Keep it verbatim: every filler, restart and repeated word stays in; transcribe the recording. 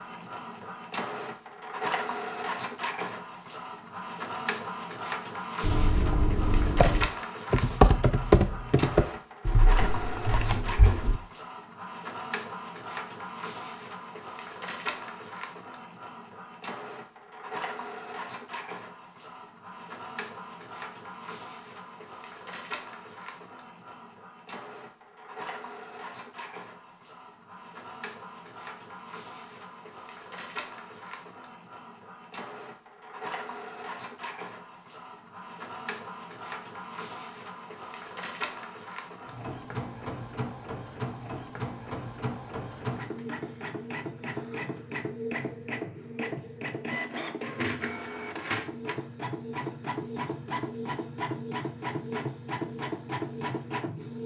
(no speech)